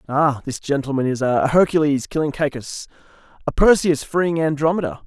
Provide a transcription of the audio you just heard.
Ah, this gentleman is Hercules killing Caicus, a Perseus freeing Andromeda,